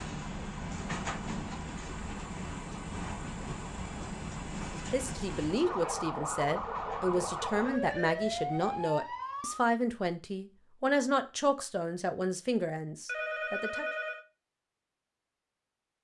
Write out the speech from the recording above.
Felicity believed what Stephen said and was determined that Maggie should not know it. It's 5 and 20. One has not chalk stones at one's finger ends. At the touch